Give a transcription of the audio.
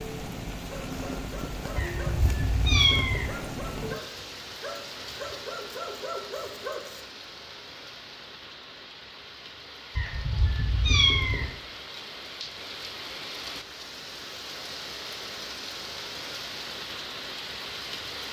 (no speech)